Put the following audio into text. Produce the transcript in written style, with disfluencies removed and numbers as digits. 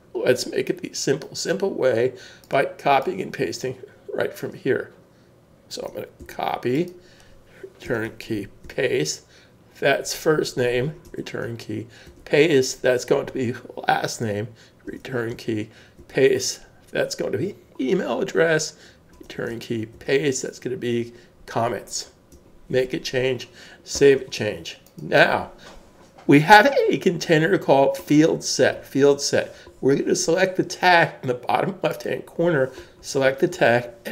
Let's make it the simple way by copying and pasting right from here. So I'm going to copy, return key, paste. That's first name, return key, paste. That's going to be last name, return key, paste. That's going to be email address, return key, paste. That's going to be comments. Make a change, save a change. Now, we have a container called field set. We're going to select the tag in the bottom left-hand corner, select the tag,